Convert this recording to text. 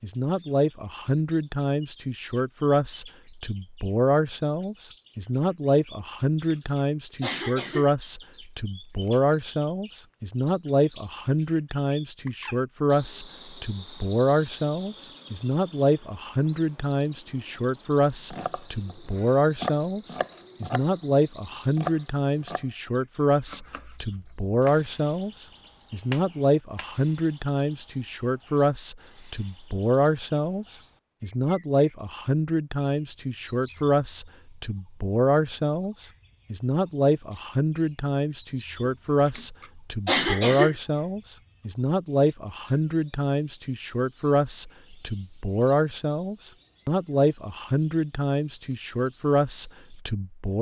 Is not life 100 times too short for us to bore ourselves? Is not life 100 times too short for us to bore ourselves? Is not life 100 times too short for us to bore ourselves? Is not life 100 times too short for us to bore ourselves? Is not life 100 times too short for us to bore ourselves? Is not life 100 times too short for us to bore ourselves? Is not life 100 times too short for us to bore ourselves? Is not life 100 times too short for us to bore ourselves? Is not life 100 times too short for us to bore ourselves? Not life 100 times too short for us to bore